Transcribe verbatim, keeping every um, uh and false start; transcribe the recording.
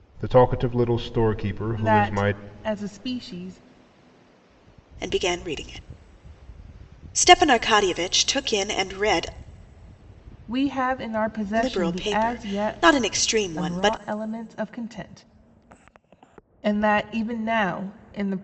The talkative little storekeeper, who that, is my... as a species... and began reading it. Stepan Arkadyevitch took in and read... We have in our possession liberal paper, as yet not an extreme one, but elements of content, and that even now, in the